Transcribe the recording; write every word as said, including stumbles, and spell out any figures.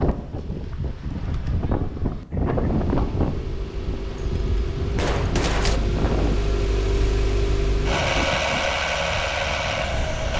(no speech)